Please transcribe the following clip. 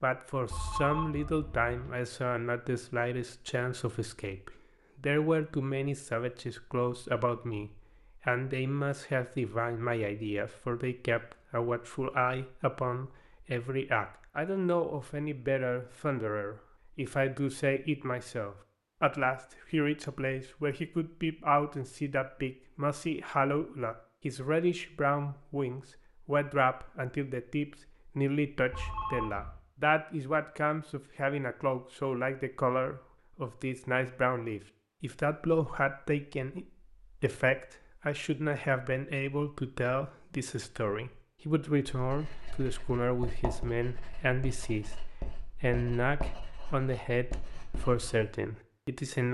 but for some little time I saw not the slightest chance of escape. There were too many savages close about me, and they must have divined my ideas, for they kept a watchful eye upon every act. I don't know of any better thunderer, if I do say it myself. At last he reached a place where he could peep out and see that big, mossy hollow log. His reddish-brown wings were dropped until the tips nearly touched the log. That is what comes of having a cloak so like the color of this nice brown leaf. If that blow had taken effect, I should not have been able to tell this story. He would return to the schooner with his men and be seized, and knocked on the head for certain. It is enough